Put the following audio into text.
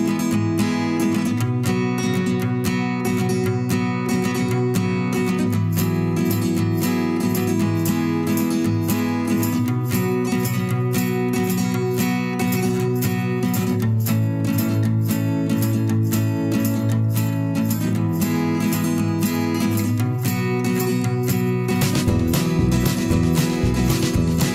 (no speech)